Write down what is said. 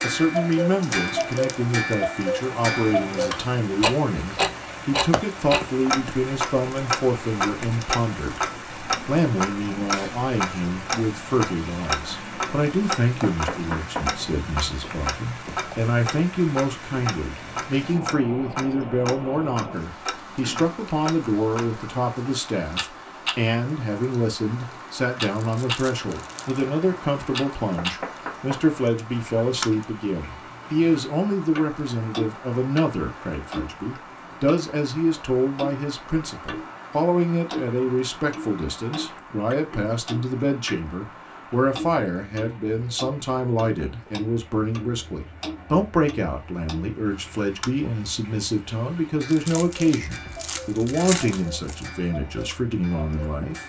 A certain remembrance connecting with that feature operating as a timely warning, he took it thoughtfully between his thumb and forefinger and pondered. Lamley, meanwhile, eyed him with furtive eyes. "But I do thank you, Mr. Lexman," said Mrs. Barton, "and I thank you most kindly." Making free with neither bell nor knocker, he struck upon the door at the top of the staff, and, having listened, sat down on the threshold. With another comfortable plunge, Mr. Fledgeby fell asleep again. "He is only the representative of another," cried Fledgeby. "Does as he is told by his principal." Following it at a respectful distance, Riot passed into the bedchamber, where a fire had been some time lighted and was burning briskly. "Don't break out," Lamley urged Fledgeby in a submissive tone, "because there's no occasion. Little wanting in such advantage as for getting on in life.